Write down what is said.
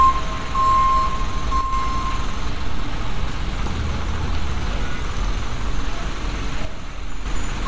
(no speech)